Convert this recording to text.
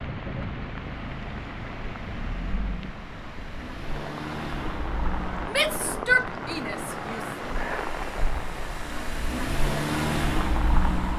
Mr. Penis,